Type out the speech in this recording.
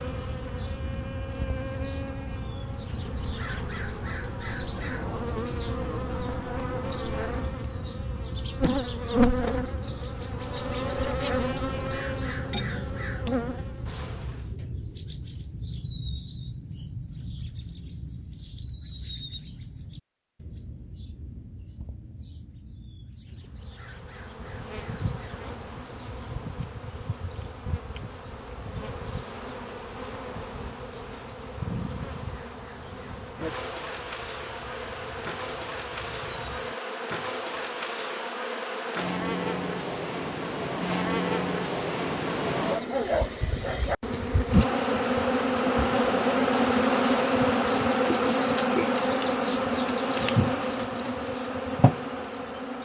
(no speech)